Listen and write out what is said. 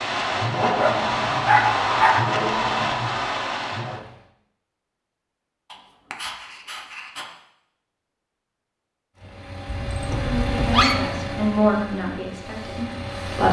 More could not be expected.